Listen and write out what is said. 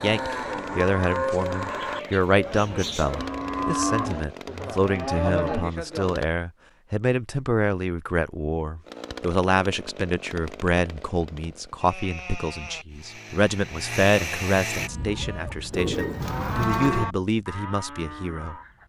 Yank, the other had informed him. "You're right dumb, good fellow." This sentiment, floating to him upon the still air, had made him temporarily regret war. There was a lavish expenditure of bread and cold meats, coffee and pickles and cheese. The regiment was fed and caressed at station after station, until the youth had believed that he must be a hero.